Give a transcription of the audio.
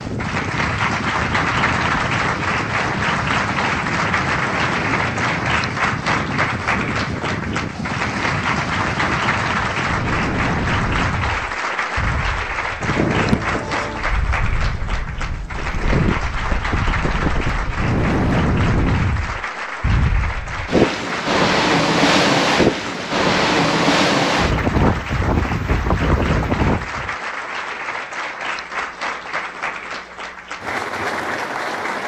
(no speech)